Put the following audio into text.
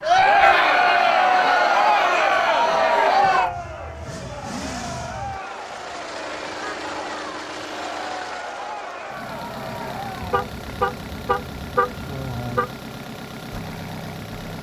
(no speech)